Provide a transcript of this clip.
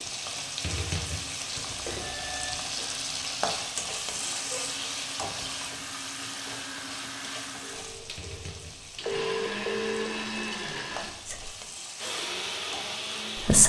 The